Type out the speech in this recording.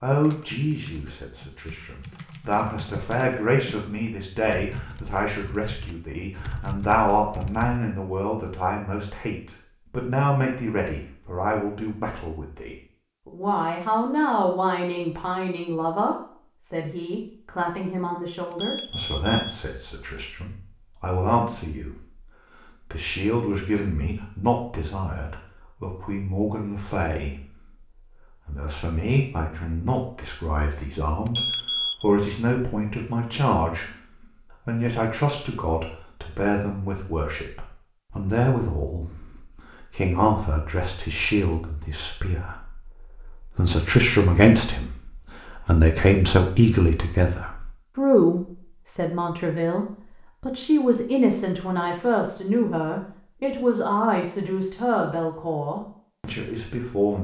"O Jesu," said Sir Tristram, "thou hast a fair grace of me this day that I should rescue thee, and thou art the man in the world that I most hate. But now make thee ready, for I will do battle with thee." "Why, how now, whining, pining lover?" said he, clapping him on the shoulder. "As for that," said Sir Tristram, "I will answer you. This shield was given me, not desired, of Queen Morgan le Fay. And as for me, I cannot describe these arms, for it is no point of my charge, and yet I trust to God to bear them with worship." And therewithal King Arthur dressed his shield and his spear, and Sir Tristram against him, and they came so eagerly together. "True," said Montraville, "but she was innocent when I first knew her. It was I seduced her, Belcour." "Venture is before